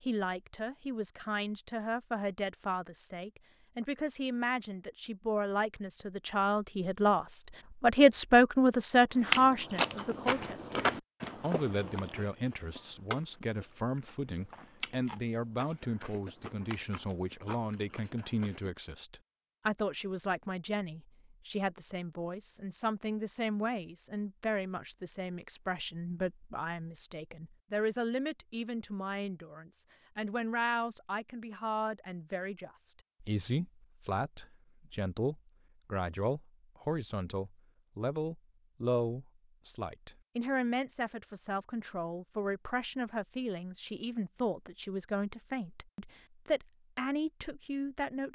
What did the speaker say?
He liked her, he was kind to her for her dead father's sake, and because he imagined that she bore a likeness to the child he had lost, but he had spoken with a certain harshness of the Colchesters. Only let the material interests once get a firm footing, and they are bound to impose the conditions on which alone they can continue to exist. I thought she was like my Jenny. She had the same voice, and something the same ways, and very much the same expression, but I am mistaken. There is a limit even to my endurance, and when roused I can be hard and very just. Easy, flat, gentle, gradual, horizontal, level, low, slight. In her immense effort for self-control, for repression of her feelings, she even thought that she was going to faint. That Annie took you that note